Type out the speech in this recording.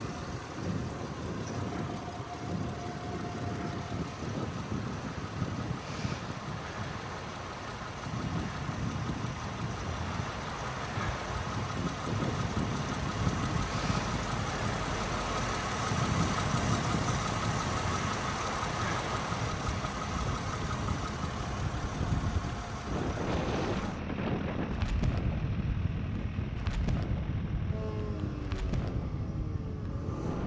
(no speech)